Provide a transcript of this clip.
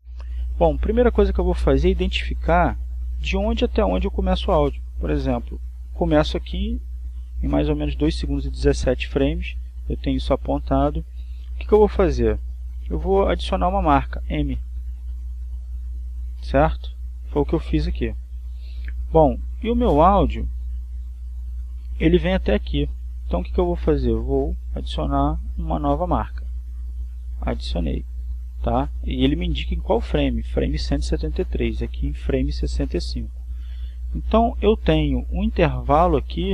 Bom, primeira coisa que eu vou fazer é identificar de onde até onde eu começo o áudio. Por exemplo, começo aqui em mais ou menos 2 segundos e 17 frames, eu tenho isso apontado. O que eu vou fazer? Eu vou adicionar uma marca, M. Certo? Foi o que eu fiz aqui. Bom, e o meu áudio, ele vem até aqui. Então o que eu vou fazer? Eu vou adicionar uma nova marca. Adicionei. Tá? E ele me indica em qual frame? Frame 173, aqui em frame 65. Então eu tenho um intervalo aqui